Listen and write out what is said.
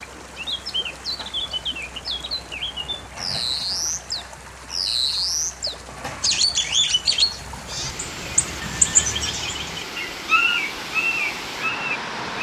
(no speech)